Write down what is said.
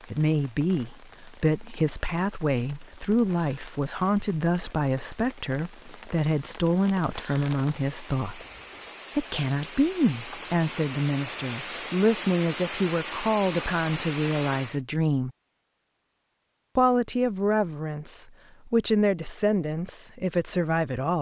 It may be that his pathway through life was haunted thus by a spectre that had stolen out from among his thoughts. "It cannot be," answered the minister, listening as if he were called upon to realize a dream. Quality of reverence, which in their descendants, if it survive at all,